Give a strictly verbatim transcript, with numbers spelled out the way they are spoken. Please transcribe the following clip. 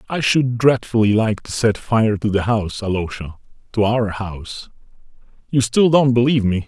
I should dreadfully like to set fire to the house, Alosha. To our house. You still don't believe me?